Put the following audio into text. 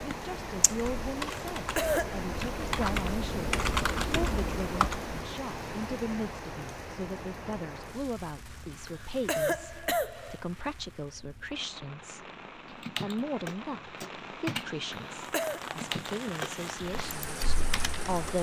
It's just as the old woman said, and he took his gun on his shoulder, pulled the trigger, and shot into the midst of them, so that their feathers flew about. These were pagans. The Comprachicos were Christians. And more than that, good Christians, as fulfilling association, although